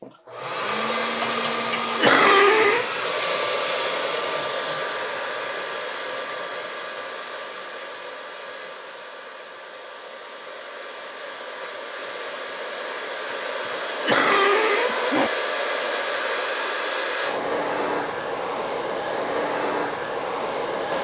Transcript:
(no speech)